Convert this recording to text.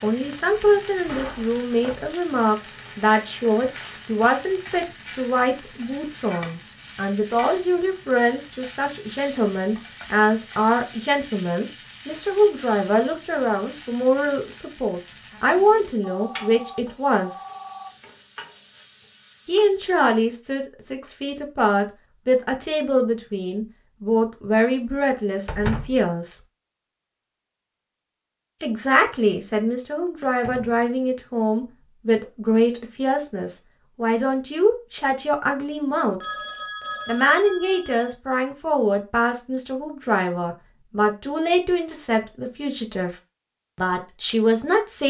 Only some person in this room made a remark that showed he wasn't fit to wipe boots on, and with all due deference to such gentlemen as are gentlemen, Mr. Hoopdriver looked around for moral support. I want to know which it was. He and Charlie stood 6 feet apart, with a table between, both very breathless and fierce. Exactly, said Mr. Hoopdriver, driving it home with great fierceness. Why don't you shut your ugly mouth? The man in gaiter sprang forward past Mr. Hoopdriver, but too late to intercept the fugitive. But she was not